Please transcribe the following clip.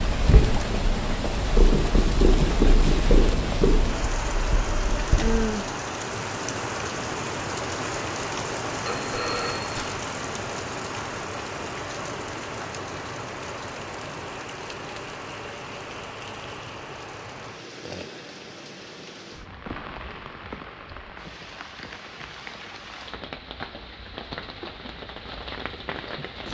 (no speech)